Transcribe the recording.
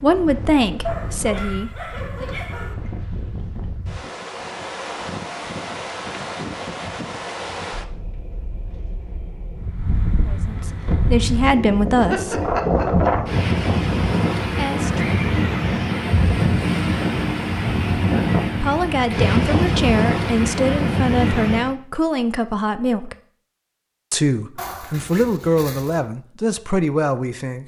"One would think," said he, "that she had been with us." Paula got down from her chair and stood in front of her now cooling cup of hot milk. 2. And for a little girl of 11, does pretty well, we think.